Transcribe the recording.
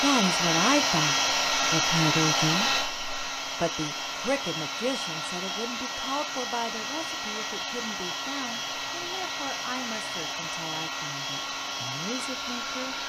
That is what I thought, replied Odin. But the Cricket Magician said it wouldn't be called for by the recipe if it couldn't be found, and therefore I must search until I find it. The Music Maker